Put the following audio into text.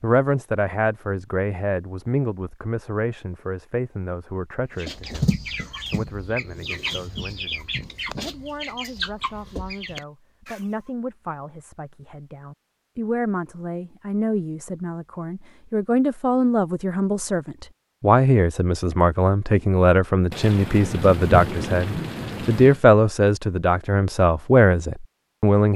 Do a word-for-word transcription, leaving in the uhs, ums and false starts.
The reverence that I had for his gray head was mingled with commiseration for his faith in those who were treacherous to him, and with resentment against those who injured him. I had worn all his rust off long ago, but nothing would file his spiky head down. "Beware, Montalais. I know you," said Malicorne. "You are going to fall in love with your humble servant." "Why here?" said Missus Marklehem, taking a letter from the chimney-piece above the doctor's head. "The dear fellow says to the doctor himself, where is it?" Willing